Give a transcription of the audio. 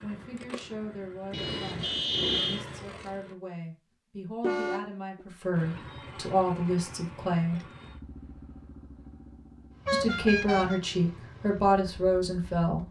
When figures show their royal flight, the mists are carved away. Behold the atom I preferred to all the lists of clay. Stood caper on her cheek, her bodice rose and fell.